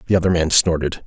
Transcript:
the other man snorted.